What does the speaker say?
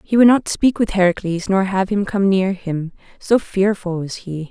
He would not speak with Heracles, nor have him come near him, so fearful was he.